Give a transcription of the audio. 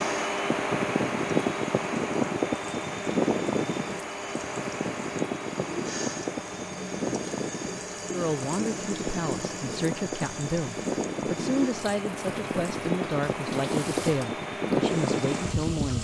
Earl wandered through the palace in search of Captain Bill, but soon decided such a quest in the dark was likely to fail, and she must wait until morning.